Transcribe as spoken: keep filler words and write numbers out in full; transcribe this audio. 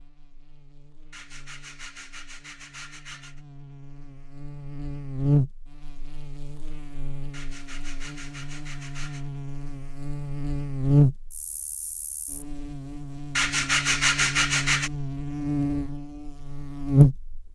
(no speech)